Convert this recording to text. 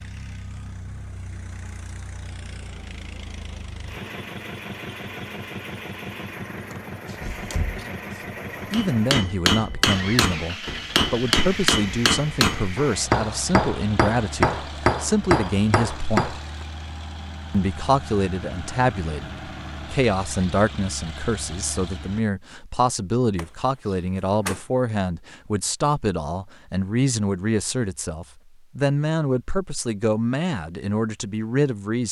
Even then he would not become reasonable, but would purposely do something perverse out of simple ingratitude, simply to gain his point, and be calculated and tabulated, chaos and darkness and curses, so that the mere possibility of calculating it all beforehand would stop it all, and reason would reassert itself. Then man would purposely go mad in order to be rid of reason.